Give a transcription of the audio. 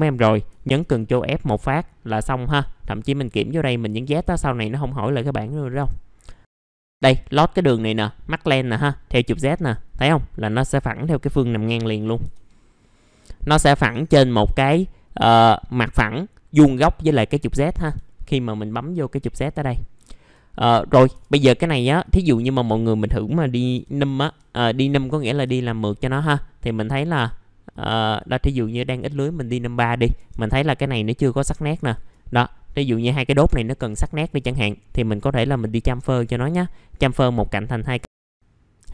mấy em rồi. Nhấn Ctrl F một phát là xong ha. Thậm chí mình kiểm vô đây, mình nhấn Z đó, sau này nó không hỏi lại các bạn nữa đâu. Đây, lót cái đường này nè, mắc len nè ha, theo trục Z nè, thấy không? Là nó sẽ phẳng theo cái phương nằm ngang liền luôn. Nó sẽ phẳng trên một cái mặt phẳng vuông góc với lại cái trục Z ha, khi mà mình bấm vô cái trục Z ở đây. Rồi, bây giờ cái này á, thí dụ như mà mọi người mình thử mà đi num á, đi num có nghĩa là đi làm mượt cho nó ha, thì mình thấy là đó, thí dụ như đang ít lưới mình đi num 3 đi, mình thấy là cái này nó chưa có sắc nét nè. Đó, ví dụ như hai cái đốt này nó cần sắc nét đi chẳng hạn, thì mình có thể là mình đi chamfer cho nó nhá, chamfer một cạnh thành hai cạnh.